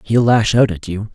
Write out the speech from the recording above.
He'll lash out at you.